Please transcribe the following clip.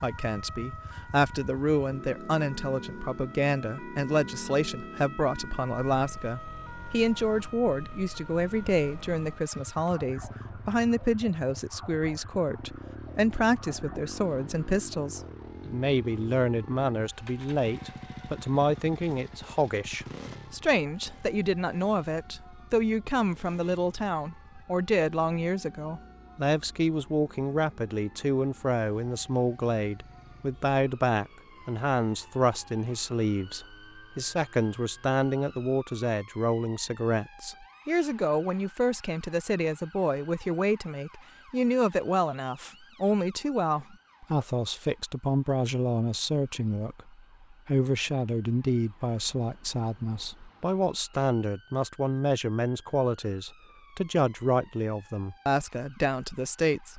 cried Cansby, "after the ruin their unintelligent propaganda and legislation have brought upon Alaska." He and George Warde used to go every day during the Christmas holidays behind the pigeon house at Squerryes Court, and practise with their swords and pistols. "It may be learned manners to be late, but to my thinking it's hoggish." "Strange that you did not know of it, though you come from the little town, or did long years ago." Laevsky was walking rapidly to and fro in the small glade, with bowed back and hands thrust in his sleeves. His seconds were standing at the water's edge rolling cigarettes. "Years ago, when you first came to the city as a boy with your way to make, you knew of it well enough, only too well." Athos fixed upon Bragelonne a searching look, overshadowed indeed by a slight sadness. By what standard must one measure men's qualities to judge rightly of them? "Alaska down to the States,"